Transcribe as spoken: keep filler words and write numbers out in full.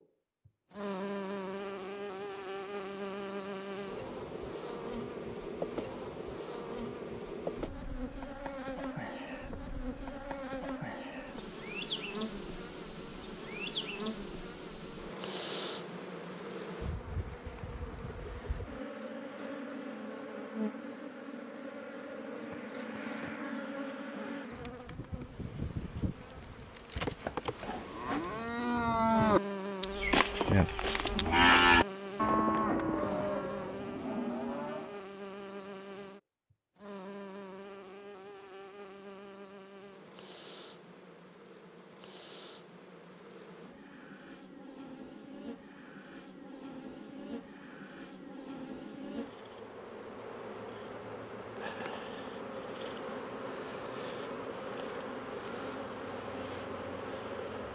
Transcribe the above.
Yeah.